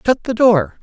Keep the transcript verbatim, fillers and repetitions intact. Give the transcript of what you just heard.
Shut the door.